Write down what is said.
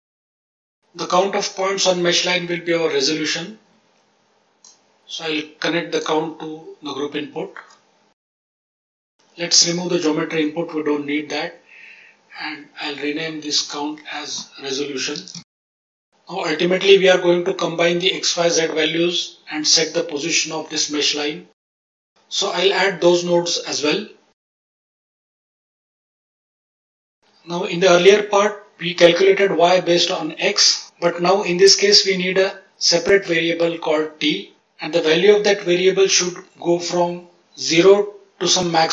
The count of points on mesh line will be our resolution. So I will connect the count to the group input. Let's remove the geometry input, we don't need that. And I'll rename this count as resolution. Now ultimately we are going to combine the XYZ values and set the position of this mesh line. So I'll add those nodes as well. Now in the earlier part we calculated Y based on X, but now in this case we need a separate variable called T, and the value of that variable should go from 0 to some max